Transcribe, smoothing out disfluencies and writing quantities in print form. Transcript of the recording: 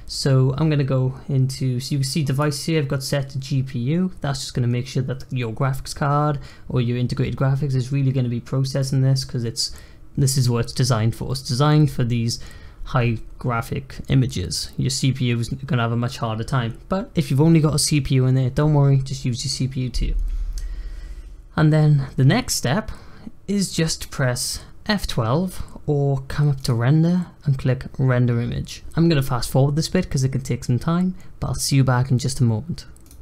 So I'm going to go into, so you can see device here, I've got set to GPU. That's just going to make sure that your graphics card or your integrated graphics is really going to be processing this, because this is what it's designed for. It's designed for these high graphic images. Your CPU is going to have a much harder time. But if you've only got a CPU in there, don't worry, just use your CPU too. And then the next step is just press F12 or come up to render and click render image. I'm going to fast forward this bit because it can take some time, but I'll see you back in just a moment.